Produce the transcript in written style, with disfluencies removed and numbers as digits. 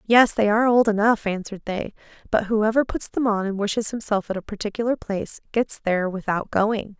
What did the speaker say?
"Yes, they are old enough," answered they, "but whoever puts them on and wishes himself at a particular place gets there without going."